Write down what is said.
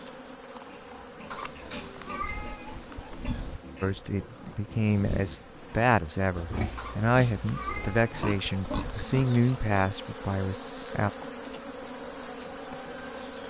First, it became as bad as ever, and I had the vexation of seeing noon pass by